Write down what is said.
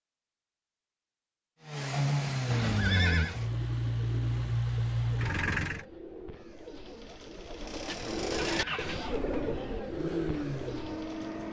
(no speech)